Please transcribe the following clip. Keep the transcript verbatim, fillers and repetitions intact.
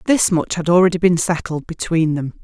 This much had already been settled between them.